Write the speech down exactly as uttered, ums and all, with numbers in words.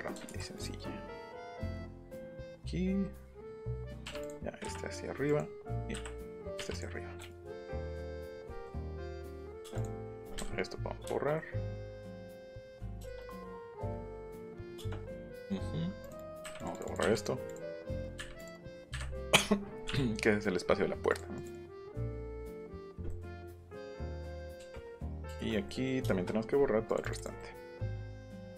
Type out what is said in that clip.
rápida y sencilla. Aquí, ya este hacia arriba y este hacia arriba. Esto podemos borrar. Uh-huh. Vamos a borrar esto. Que es el espacio de la puerta, ¿no? Y aquí también tenemos que borrar todo el restante.